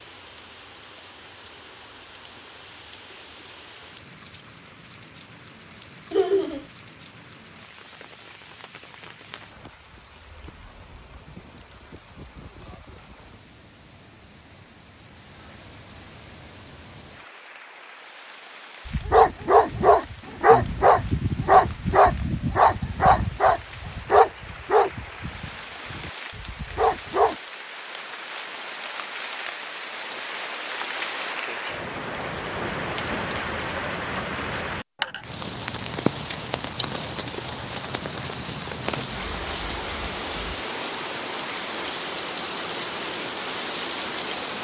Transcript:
(no speech)